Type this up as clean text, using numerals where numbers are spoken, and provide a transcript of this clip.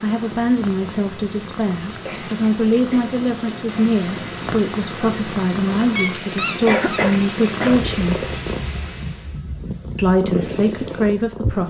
I have abandoned myself to despair, but I believe my deliverance is near, for it was prophesied in my youth that a stork would bring me good fortune. Fly to the sacred grave of the prophet.